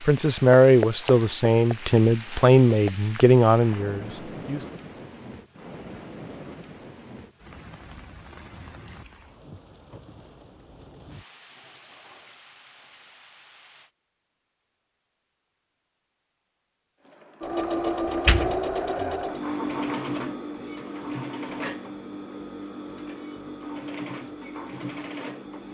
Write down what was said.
Princess Mary was still the same timid, plain maiden, getting on in years.